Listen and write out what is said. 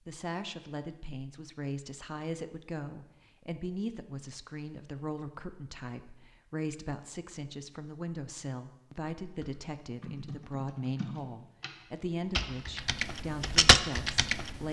The sash of leaded panes was raised as high as it would go, and beneath it was a screen of the roller curtain type, raised about 6 inches from the window sill, invited the detective into the broad main hall, at the end of which, down 3 steps, lay